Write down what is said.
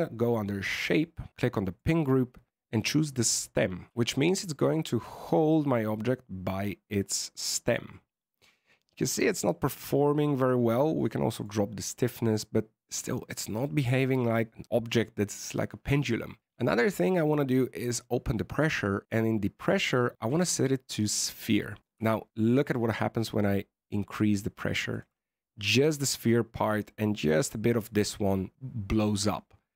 go under shape, click on the pin group and choose the stem, which means it's going to hold my object by its stem. You can see it's not performing very well. We can also drop the stiffness, but still it's not behaving like an object that's like a pendulum. Another thing I want to do is open the pressure, and in the pressure, I want to set it to sphere. Now look at what happens when I increase the pressure. Just the sphere part and just a bit of this one blows up.